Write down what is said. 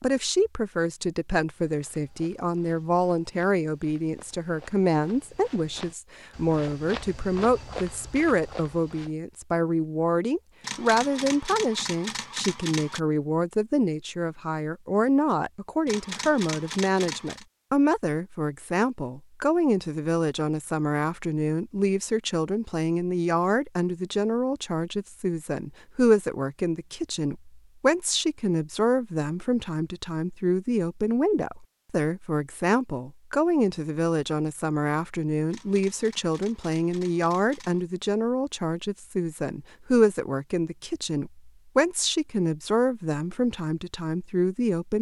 But if she prefers to depend for their safety on their voluntary obedience to her commands and wishes, moreover, to promote the spirit of obedience by rewarding rather than punishing, she can make her rewards of the nature of hire or not, according to her mode of management. A mother, for example, going into the village on a summer afternoon, leaves her children playing in the yard under the general charge of Susan, who is at work in the kitchen, whence she can observe them from time to time through the open window. Mother, for example, going into the village on a summer afternoon, leaves her children playing in the yard under the general charge of Susan, who is at work in the kitchen, whence she can observe them from time to time through the open